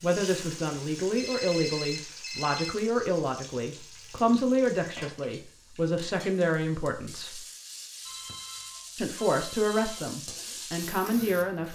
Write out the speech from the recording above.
Whether this was done legally or illegally, logically or illogically, clumsily or dexterously, was of secondary importance. Force to arrest them and commandeer enough